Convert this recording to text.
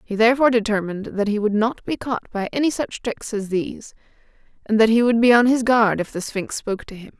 He therefore determined that he would not be caught by any such tricks as these, and that he would be on his guard if the Sphinx spoke to him.